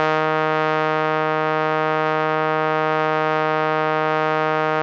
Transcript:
(no speech)